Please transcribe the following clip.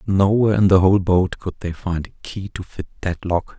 Nowhere in the whole boat could they find a key to fit that lock.